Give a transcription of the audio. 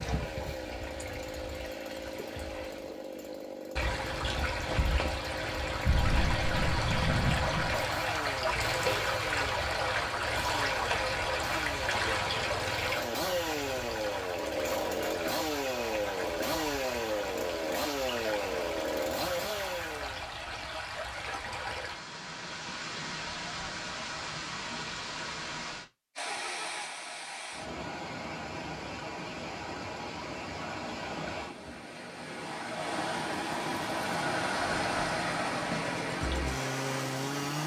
(no speech)